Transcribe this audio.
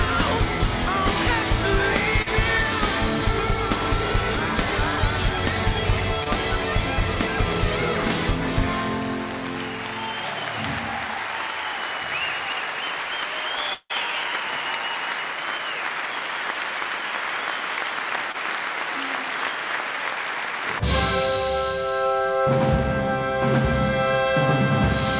(no speech)